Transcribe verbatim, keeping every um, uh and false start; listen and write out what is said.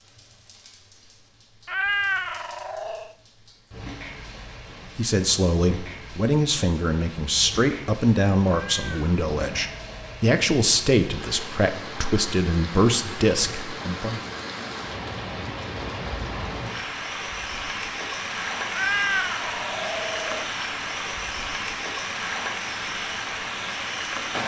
he said slowly, wetting his finger and making straight up and down marks on the window ledge. The actual state of this cracked, twisted, and burst disc.